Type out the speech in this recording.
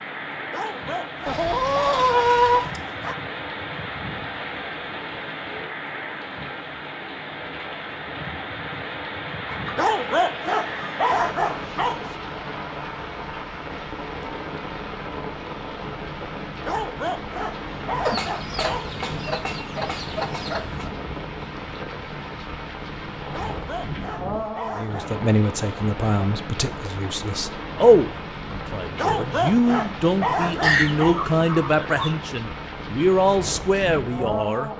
That many would say from the poems, particularly useless. Oh, replied George, you don't be under no kind of apprehension. We're all square, we are.